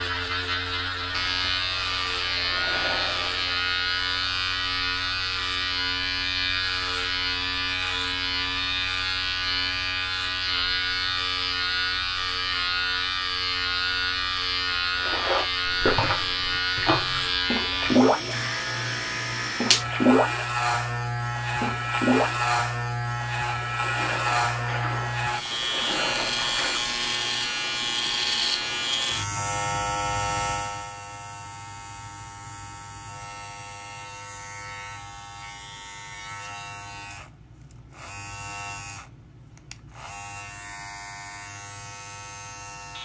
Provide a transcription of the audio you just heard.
(no speech)